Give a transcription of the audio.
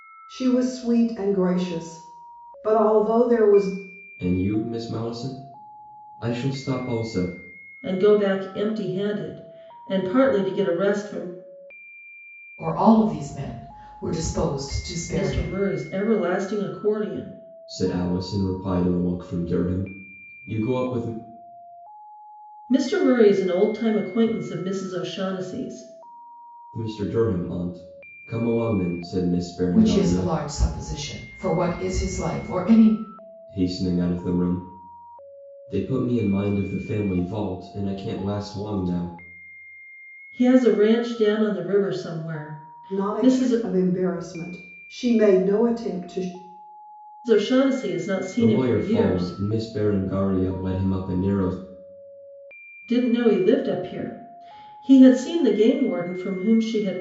She was sweet and gracious, but although there was... And you, Miss Malleson? I shall stop also. And go back empty-handed, and partly to get a rest from... Or all of these men were disposed to spare Mr. Murray's everlasting accordion, said Alice in reply to the look from Durham. You go up with me. Mr. Murray is an old-time acquaintance of Mrs. O'Shaughnessy's. Mr. Durham, aunt. Come along then, said Miss Berengaria. Which is a large supposition, for what is his life, or any... Hastening out of the room. They put me in mind of the family vault, and I can't last long now. He has a ranch down on the river somewhere. Not a hint of embarrassment. She made no attempt to... Mrs. O'Shaughnessy has not seen him for years. The lawyer followed, and Miss Berengaria led him up a narrow... Didn't know he lived up here. He had seen the game warden from whom she had